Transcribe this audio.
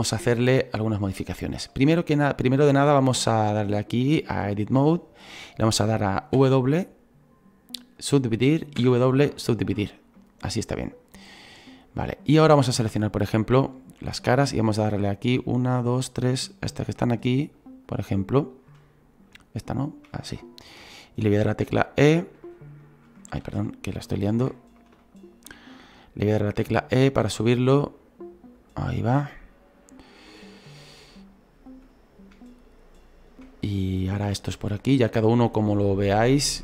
Vamos a hacerle algunas modificaciones. Primero de nada vamos a darle aquí a Edit Mode. Le vamos a dar a W, subdividir y W, subdividir. Así está bien. Vale, y ahora vamos a seleccionar, por ejemplo, las caras y vamos a darle aquí 1, 2, 3, estas que están aquí, por ejemplo. Esta no, así. Y le voy a dar la tecla E. Ay, perdón, que la estoy liando. Le voy a dar la tecla E para subirlo. Ahí va. Y ahora esto es por aquí, ya cada uno como lo veáis.